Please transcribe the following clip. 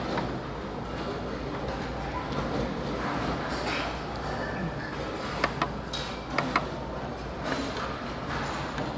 (no speech)